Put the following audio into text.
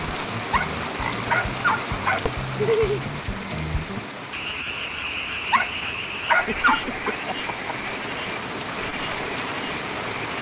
(no speech)